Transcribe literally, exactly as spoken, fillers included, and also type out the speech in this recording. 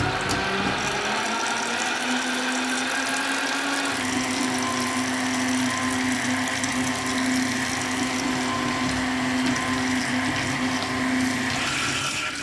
(no speech)